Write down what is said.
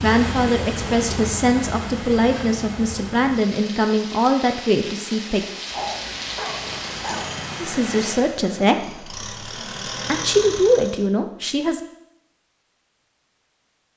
Grandfather expressed his sense of the politeness of Mr. Brandon in coming all that way to see Peg. "This is your searches, eh? And she'll do it, you know. She has